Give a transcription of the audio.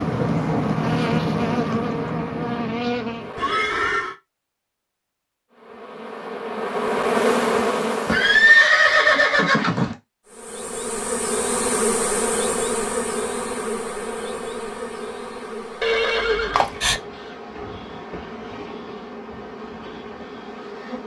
(no speech)